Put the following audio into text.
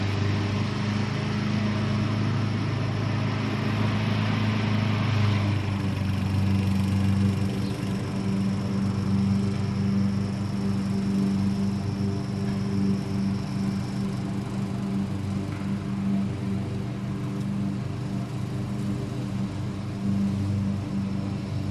(no speech)